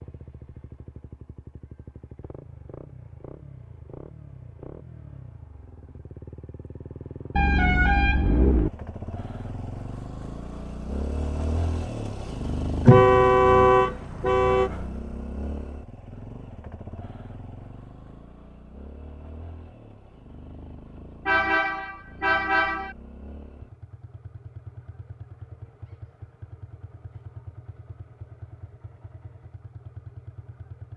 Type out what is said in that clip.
(no speech)